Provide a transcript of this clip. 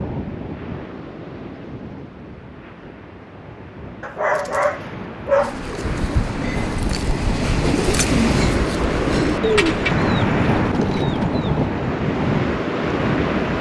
(no speech)